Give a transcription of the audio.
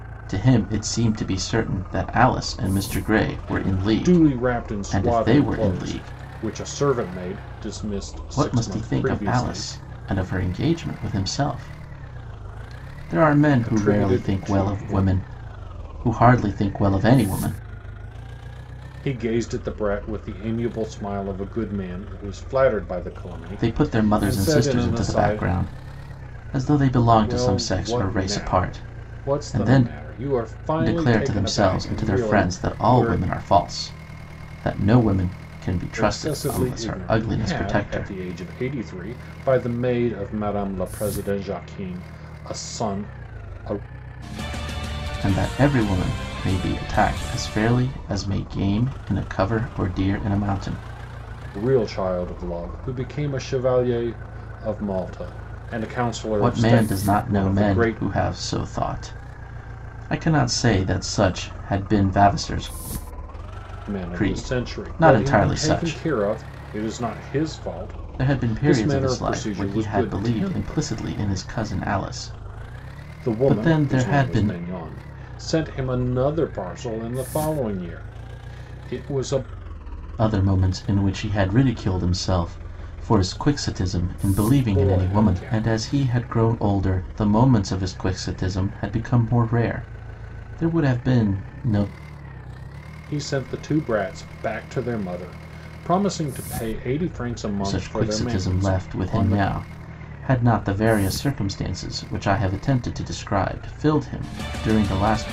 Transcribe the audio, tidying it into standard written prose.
To him it seemed to be certain that Alice and Mr. Gray were in league, duly wrapped in and if they were in league, which a servant maid dismissed what must he think of Alice and of her engagement with himself? There are men who rarely think well of women, who hardly think well of any woman. He gazed at the brat with the amiable smile of a good man who was flattered by the calumny. They put their mothers and sisters into the background, as though they belonged to some sex or race apart, and then declare to themselves and to their friends that all women are false, that no woman can be trusted unless her ugliness protect her. At the age of 83, by the maid of Madame la Présidente Jacquine, a son, and that every woman may be attacked as fairly as may game in a cover or deer in a mountain. A real child of love, who became a Chevalier of Malta and a counselor of state. What man does not know men who have so thought? I cannot say that such had been Vavasor's creed. Not entirely such. It is not his fault. There had been periods of his life when he had believed implicitly in his cousin Alice. The woman, but then there had been Mignon, sent him another parcel in the following year. It was other moments in which he had ridiculed himself for his quixotism in believing in any woman, and as he had grown older, the moments of his quixotism had become more rare. There would have been no... He sent the two brats back to their mother, promising to pay 80 francs a month for their maintenance. Such quixotism left with him now, had not the various circumstances which I have attempted to describe filled him during the last